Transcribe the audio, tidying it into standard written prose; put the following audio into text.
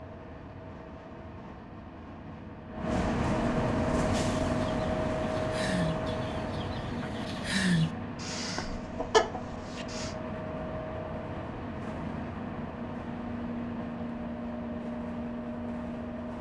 (no speech)